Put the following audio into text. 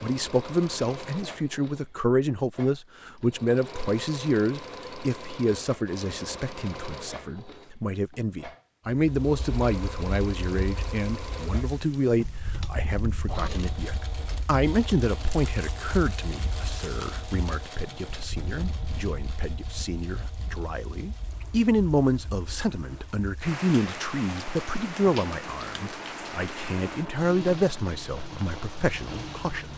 But he spoke of himself and his future with a courage and hopefulness which men of twice his years, if he has suffered as I suspect him to have suffered, might have envied. I made the most of my youth when I was your age, and, wonderful to relate, I haven't forgotten it yet." "I mentioned that a point had occurred to me, sir," remarked Pedgift Senior, rejoined Pedgift Senior, dryly. "Even in moments of sentiment, under convenient trees, with a pretty girl on my arm, I can't entirely divest myself of my professional caution."